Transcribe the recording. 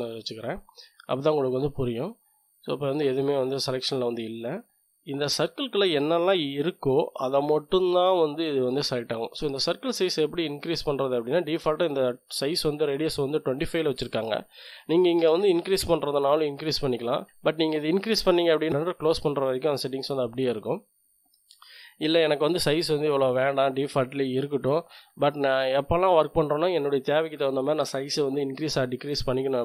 வச்சுக்கிறேன். அப்போ தான் உங்களுக்கு வந்து புரியும். ஸோ இப்போ வந்து எதுவுமே வந்து செலெக்ஷனில் வந்து இல்லை. இந்த சர்க்கிள்குள்ளே என்னெல்லாம் இருக்கோ அதை மட்டும்தான் வந்து இது வந்து செலக்ட் ஆகும். ஸோ இந்த சர்க்கிள் சைஸ் எப்படி இன்க்ரீஸ் பண்ணுறது அப்படின்னா, டிஃபால்ட்டாக இந்த சைஸ் வந்து ரேடியஸ் வந்து 25 வச்சுருக்காங்க. நீங்கள் இங்கே வந்து இன்க்ரீஸ் பண்ணுறதுனாலும் இன்க்ரீஸ் பண்ணிக்கலாம். பட் நீங்கள் இது இன்க்ரீஸ் பண்ணிங்க அப்படின்னா க்ளோஸ் பண்ணுற வரைக்கும் அந்த செட்டிங்ஸ் வந்து அப்படியே இருக்கும். இல்லை எனக்கு வந்து சைஸ் வந்து இவ்வளோ வேண்டாம், டிஃபால்ட்லேயே இருக்கட்டும், பட் நான் எப்போல்லாம் ஒர்க் பண்ணுறேன்னா என்னுடைய தேவைக்கு தகுந்த மாதிரி நான் சைஸை வந்து இன்க்ரீஸ் டிக்ரீஸ் பண்ணிக்கணும்